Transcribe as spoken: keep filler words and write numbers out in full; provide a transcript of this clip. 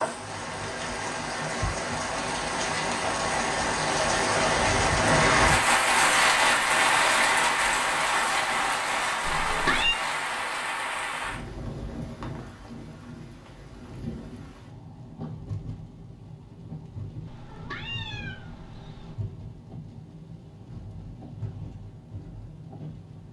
(no speech)